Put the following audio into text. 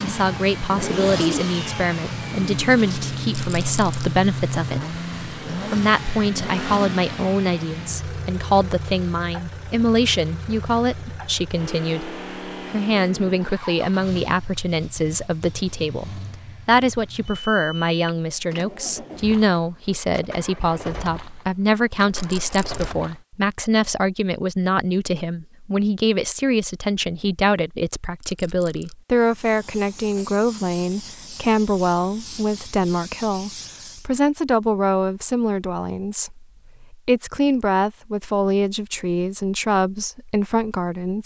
I saw great possibilities in the experiment and determined to keep for myself the benefits of it. From that point, I followed my own ideas and called the thing mine. Immolation, you call it? She continued, her hands moving quickly among the appurtenances of the tea table. That is what you prefer, my young Mr. Noakes. Do you know, he said as he paused at the top, I've never counted these steps before. Maxineff's argument was not new to him. When he gave it serious attention, he doubted its practicability. Thoroughfare connecting Grove Lane, Camberwell, with Denmark Hill presents a double row of similar dwellings. Its clean breath, with foliage of trees and shrubs in front gardens,